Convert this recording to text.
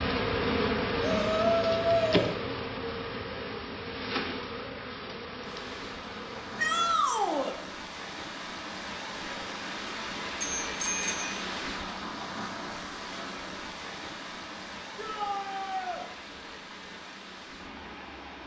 (no speech)